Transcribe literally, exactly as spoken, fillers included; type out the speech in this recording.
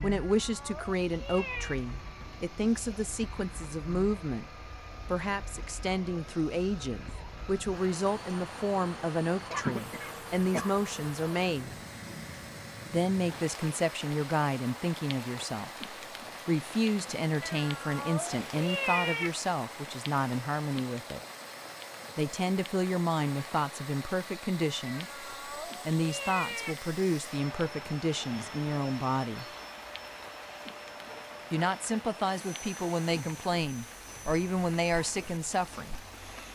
When it wishes to create an oak tree, it thinks of the sequences of movement, perhaps extending through ages, which will result in the form of an oak tree, and these motions are made. Then make this conception your guide in thinking of yourself. Refuse to entertain for an instant any thought of yourself which is not in harmony with it. They tend to fill your mind with thoughts of imperfect conditions, and these thoughts will produce the imperfect conditions in your own body. Do not sympathize with people when they complain, or even when they are sick and suffering.